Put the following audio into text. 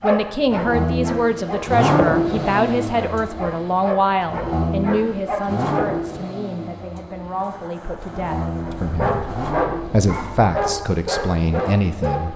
When the king heard these words of the treasurer, he bowed his head earthward a long while, and knew his son's words to mean that they had been wrongfully put to death. As if facts could explain anything.